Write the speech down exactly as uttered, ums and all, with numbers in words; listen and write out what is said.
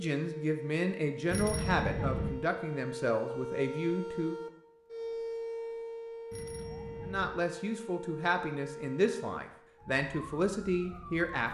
Religions give men a general habit of conducting themselves with a view to not less useful to happiness in this life than to felicity hereafter.